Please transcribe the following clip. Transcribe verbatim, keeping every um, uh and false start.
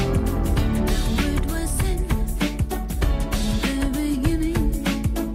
(no speech)